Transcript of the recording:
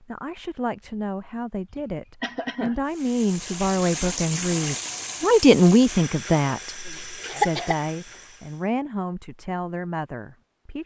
Now I should like to know how they did it. And I mean to borrow a book and read. Why didn't we think of that?" said they, and ran home to tell their mother.